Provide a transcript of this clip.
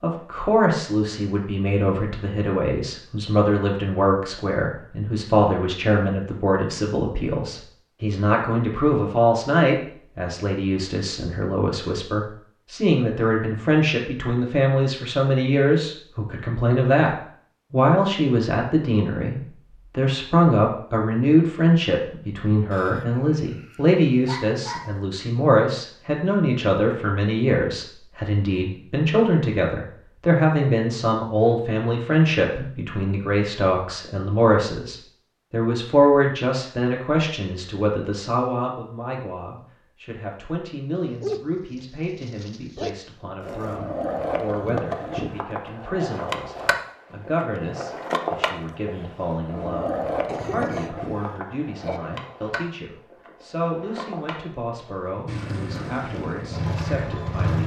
Of course Lucy would be made over to the Hittaways, whose mother lived in Warwick Square, and whose father was chairman of the Board of Civil Appeals. "He's not going to prove a false knight?" asked Lady Eustace in her lowest whisper. Seeing that there had been friendship between the families for so many years, who could complain of that? While she was at the deanery, there sprung up a renewed friendship between her and Lizzie. Lady Eustace and Lucy Morris had known each other for many years, had indeed been children together, there having been some old family friendship between the Greystocks and the Morrises. There was forward just then a question as to whether the Sawab of Maigwa should have 20 millions of rupees paid to him and be placed upon a throne, or whether he should be kept in prison all his life. A governess, if she were given to falling in love, could hardly perform her duties in life, they'll teach you. So Lucy went to Bosborough and was afterwards accepted by